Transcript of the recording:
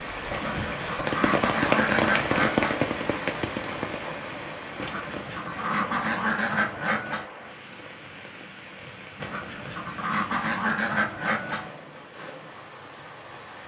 (no speech)